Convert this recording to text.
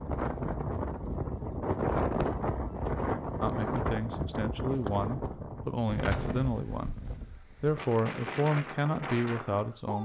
not making things substantially one, but only accidentally one. Therefore, the form cannot be without its own